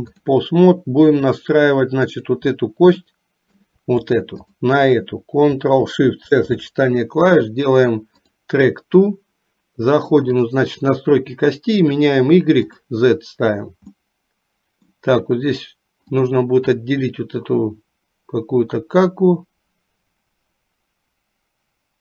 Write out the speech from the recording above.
будем настраивать, значит, вот эту кость, вот эту, на эту. Ctrl-Shift-C, сочетание клавиш, делаем Track to, заходим, значит, в настройки кости и меняем Y, Z ставим. Так, вот здесь нужно будет отделить вот эту какую-то каку.